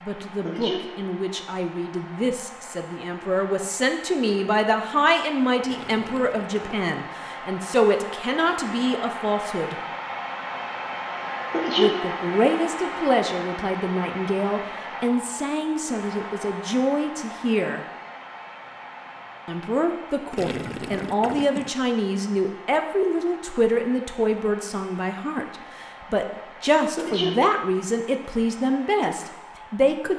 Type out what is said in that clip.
"But the book in which I read this," said the emperor, "was sent to me by the high and mighty Emperor of Japan, and so it cannot be a falsehood." "With the greatest of pleasure," replied the nightingale, and sang so that it was a joy to hear. Emperor, the court, and all the other Chinese knew every little twitter in the toy bird song by heart, but just for that reason it pleased them best. They could